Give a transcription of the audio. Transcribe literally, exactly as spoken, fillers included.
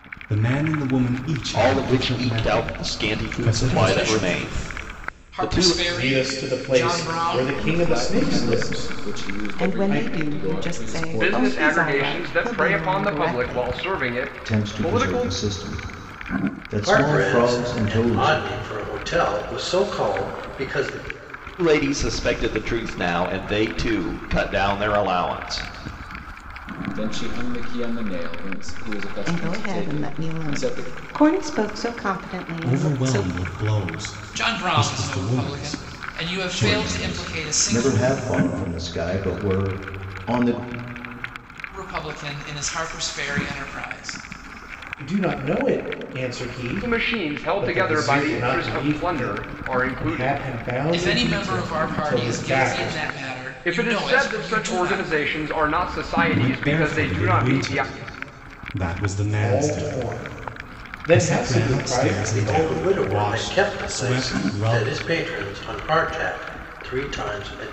The man and the woman each all of which eked out the scanty food supply that remained. The two lead us to the place where the king of the snakes lives. And when they do, you just say, business oh, aggregations right. that prey upon the public while serving it. Attempts to preserve the system. That small frogs and toads. Odd name for a hotel was so called because the ladies suspected the truth now, and they too cut down their allowance. Then she hung the key on the nail, and he was accustomed to take it. And go ahead and let me alone. Corny spoke so confidently. Overwhelmed so with blows. John Brown is a Republican, and you have failed to implicate a single... Never have fallen from the sky, but were on the... Republican in his Harper's Ferry enterprise. I do not know it, answered he. The machines held together by the interest of plunder are included. If any member of our party is guilty in that matter, if it is said that such organizations are not societies because they do not meet the... That was the man's doing. Then has been upstairs the old widower kept the place that his patrons on hardtack three times a day.